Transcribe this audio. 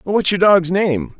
What's your dog's name?